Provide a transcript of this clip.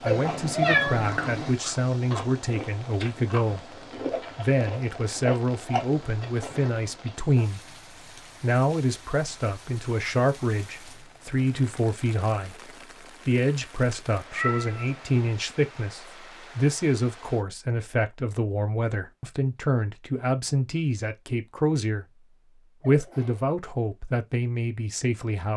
I went to see the crack at which soundings were taken a week ago. Then it was several feet open with thin ice between. Now it is pressed up into a sharp ridge, 3 to 4 feet high. The edge pressed up shows an 18-inch thickness. This is, of course, an effect of the warm weather, often turned to absentees at Cape Crozier, with the devout hope that they may be safely housed.